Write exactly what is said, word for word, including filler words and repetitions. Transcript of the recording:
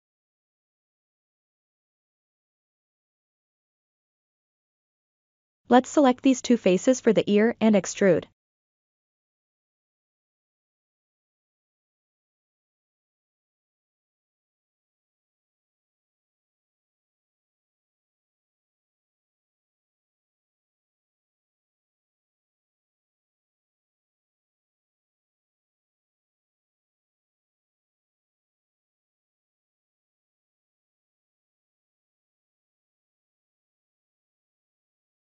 Let's select these two faces for the ear and extrude.